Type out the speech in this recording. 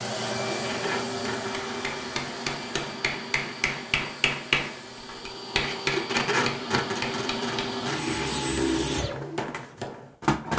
(no speech)